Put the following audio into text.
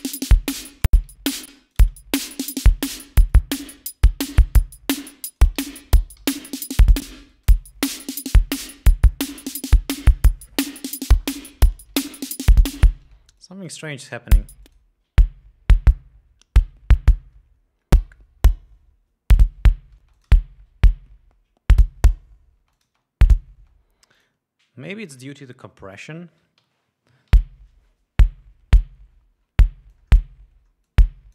Something strange is happening. Maybe it's due to the compression.